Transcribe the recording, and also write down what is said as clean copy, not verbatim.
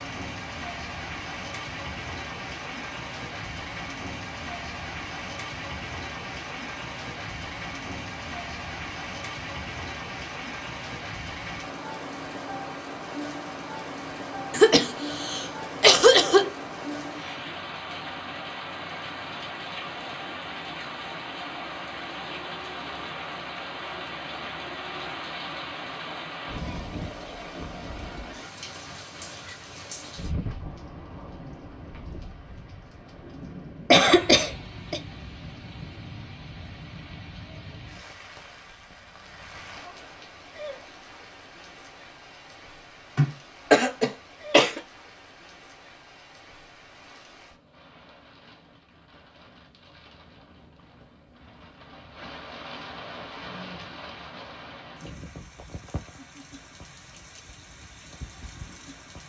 (no speech)